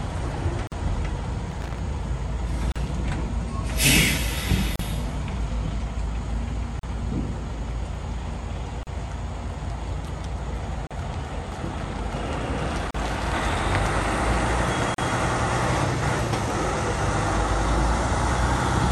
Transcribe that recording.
(no speech)